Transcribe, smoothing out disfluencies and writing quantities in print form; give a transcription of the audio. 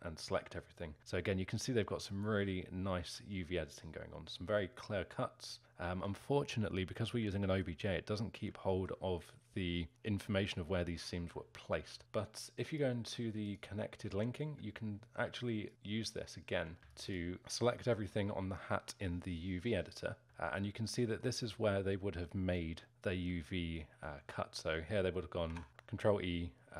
and select everything. So again, you can see they've got some really nice UV editing going on, some very clear cuts. Unfortunately, because we're using an OBJ, it doesn't keep hold of the information of where these seams were placed. But if you go into the connected linking, you can actually use this again to select everything on the hat in the UV editor. And you can see that this is where they would have made their UV cut. So here they would have gone Control E,